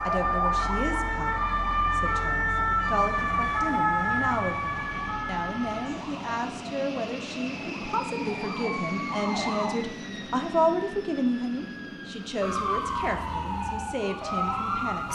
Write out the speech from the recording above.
I don't know where she is, Pop, said Charles. Dolly could fuck dinner nearly an hour ago. Now and then he asked her whether she could possibly forgive him, and she answered, I have already forgiven you, honey. She chose her words carefully, and so saved him from panic.